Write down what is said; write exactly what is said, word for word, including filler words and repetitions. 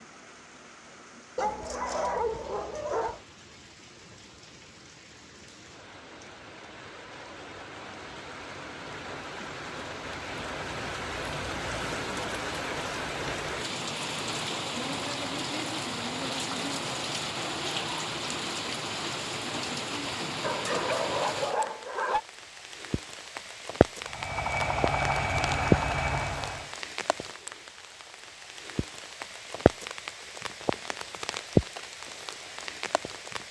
(no speech)